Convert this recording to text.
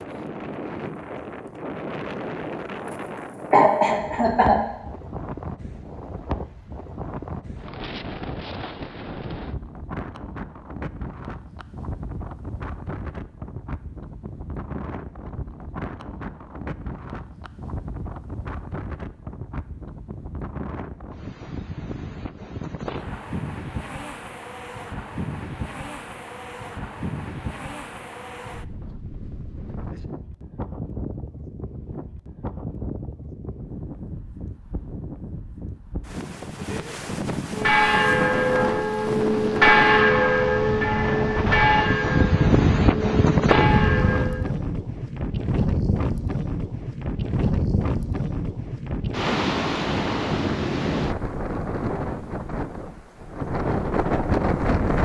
(no speech)